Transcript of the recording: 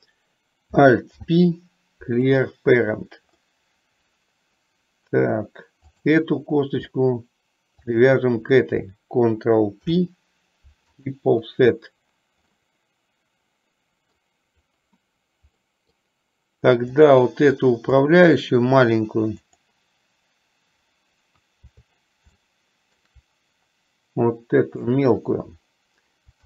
Alt-P, Clear Parent. Так, эту косточку привяжем к этой. Ctrl-P и Offset. Тогда вот эту управляющую маленькую вот эту мелкую